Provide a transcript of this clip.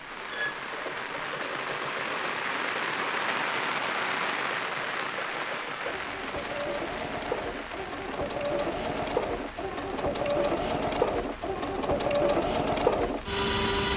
(no speech)